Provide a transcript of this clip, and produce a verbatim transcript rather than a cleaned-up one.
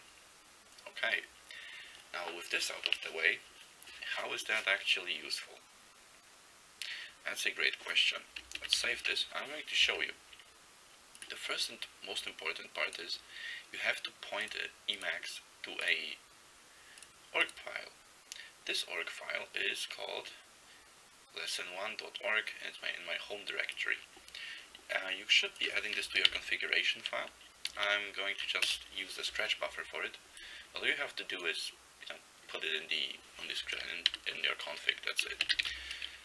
Okay, now with this out of the way, how is that actually useful? That's a great question. Let's save this. I'm going to show you. The first and most important part is you have to point Emacs to a org file. This org file is called lesson one dot org and it's my, in my home directory. Uh, you should be adding this to your configuration file. I'm going to just use the scratch buffer for it. All you have to do is, you know, put it in the on the screen in, in your config. That's it.